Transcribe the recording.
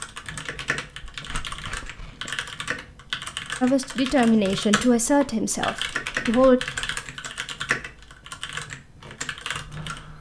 Trevor's determination to assert himself, to hold